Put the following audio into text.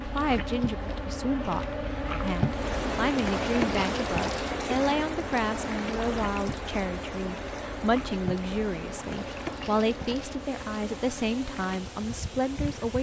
5 gingerbread was soon bought, and, climbing a green bank above, they lay on the grass under a wild cherry tree, munching luxuriously, while they feasted their eyes at the same time on the splendours awaiting